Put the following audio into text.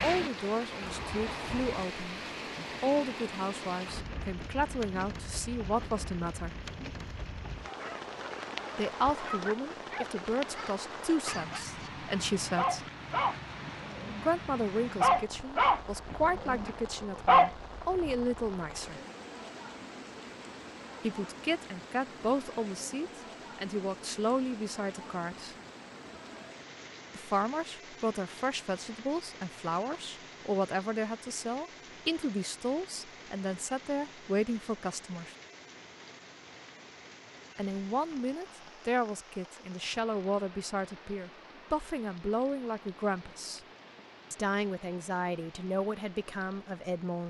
All the doors on the street flew open. All the good housewives came clattering out to see what was the matter. They asked the woman if the birds cost 2 cents, and she said, Grandmother Winkle's kitchen was quite like the kitchen at home, only a little nicer. He put Kit and Kat both on the seat, and he walked slowly beside the cart. The farmers brought their fresh vegetables and flowers, or whatever they had to sell, into these stalls and then sat there waiting for customers. And in 1 minute there was Kit in the shallow water beside the pier, puffing and blowing like a grampus. He was dying with anxiety to know what had become of Edmond.